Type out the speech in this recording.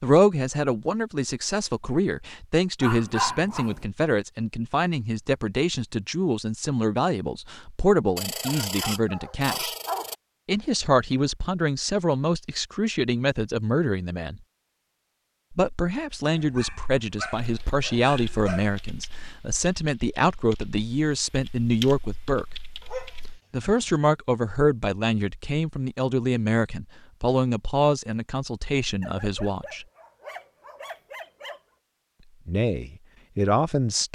The rogue has had a wonderfully successful career, thanks to his dispensing with Confederates and confining his depredations to jewels and similar valuables, portable and easy to convert into cash. In his heart he was pondering several most excruciating methods of murdering the man. But perhaps Lanyard was prejudiced by his partiality for Americans, a sentiment the outgrowth of the years spent in New York with Burke. The first remark overheard by Lanyard came from the elderly American, following a pause and a consultation of his watch. "Nay, it often